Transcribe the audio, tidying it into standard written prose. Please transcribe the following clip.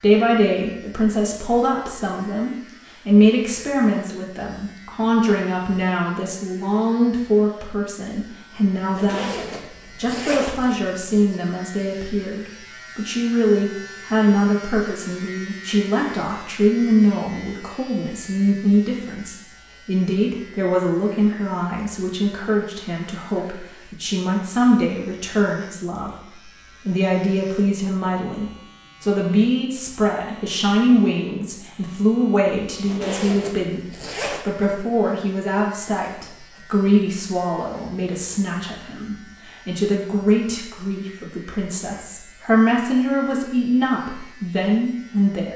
Day by day the Princess pulled up some of them and made experiments with them, conjuring up now this longed-for person and now that, just for the pleasure of seeing them as they appeared. But she really had another purpose in view. She left off treating the gnome with coldness and indifference. Indeed, there was a look in her eyes which encouraged him to hope that she might some day return his love, and the idea pleased him mightily. So the bee spread his shining wings and flew away to do as he was bidden. But before he was out of sight, a greedy swallow made a snatch at him, and to the great grief of the princess, her messenger was eaten up then and there.